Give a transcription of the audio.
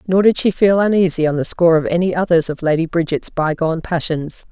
nor did she feel uneasy on the score of any others of Lady Bridget's bygone passions.